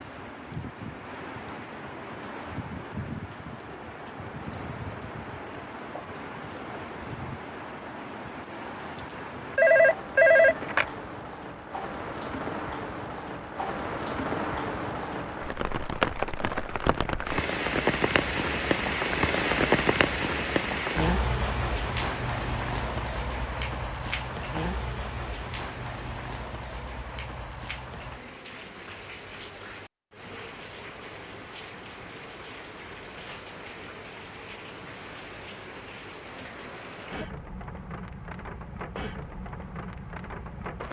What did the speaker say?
(no speech)